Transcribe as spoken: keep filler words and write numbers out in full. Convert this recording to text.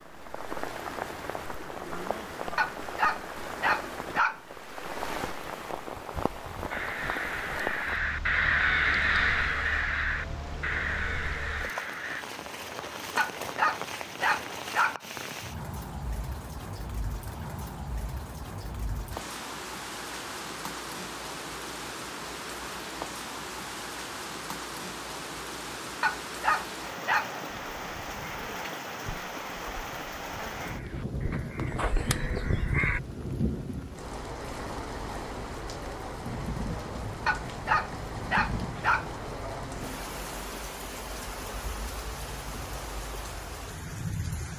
(no speech)